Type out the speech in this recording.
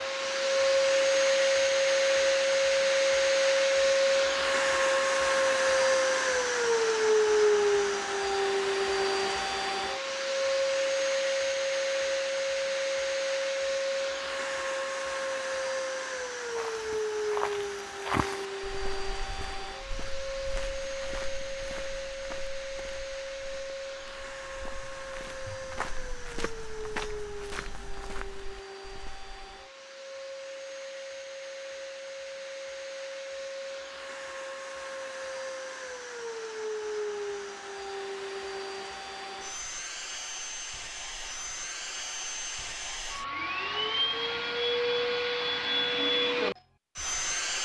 (no speech)